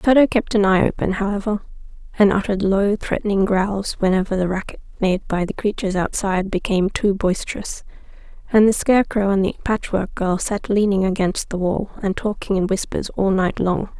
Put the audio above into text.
Toto kept an eye open, however, and uttered low, threatening growls whenever the racket made by the creatures outside became too boisterous, and the Scarecrow and the Patchwork Girl sat leaning against the wall and talking in whispers all night long.